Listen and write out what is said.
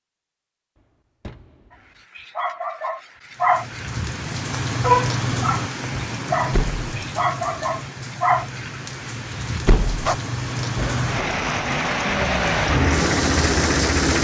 (no speech)